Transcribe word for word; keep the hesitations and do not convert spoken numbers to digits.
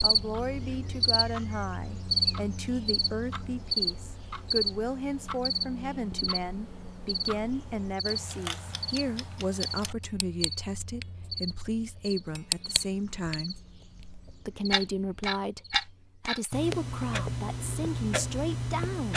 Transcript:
All glory be to God on high, and to the earth be peace. Goodwill henceforth from heaven to men, begin and never cease. Here was an opportunity to test it and please Abram at the same time. The Canadian replied, "A disabled craft that's sinking straight down.